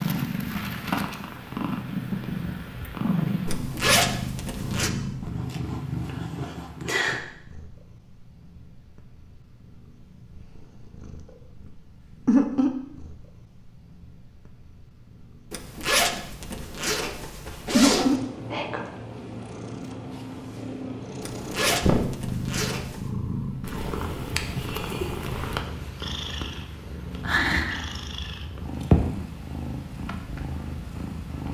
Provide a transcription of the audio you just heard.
(no speech)